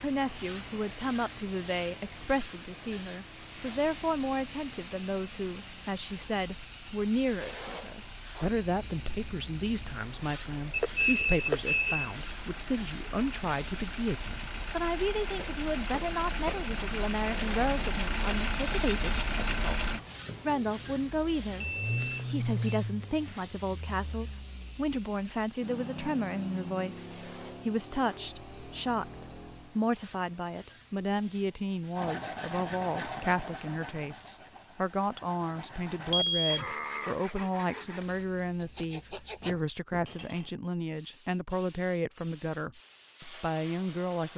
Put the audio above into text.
Her nephew, who had come up to Vevey expressly to see her, was therefore more attentive than those who, as she said, were nearer to her. Better that than papers in these times, my friend. These papers, if found, would send you untried to the guillotine. But I really think that you had better not meddle with little American girls that are uncultivated, as you call them. Randolph wouldn't go either. He says he doesn't think much of old castles. Winterbourne fancied there was a tremor in her voice. He was touched, shocked, mortified by it. Madame Guillotine was, above all, Catholic in her tastes. Her gaunt arms, painted blood red, were open alike to the murderer and the thief, the aristocrats of ancient lineage, and the proletariat from the gutter. By a young girl like